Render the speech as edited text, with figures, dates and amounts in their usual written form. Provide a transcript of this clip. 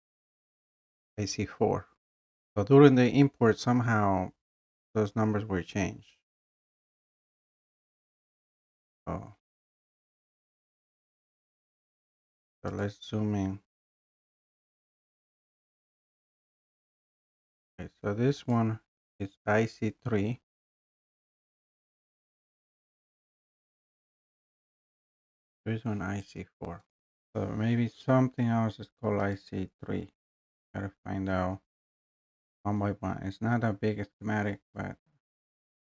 I see 4. So during the import, somehow those numbers were changed. Oh. So let's zoom in. Okay, so this one is IC3. This one IC4. So maybe something else is called IC3. Gotta find out one by one. It's not a big schematic, but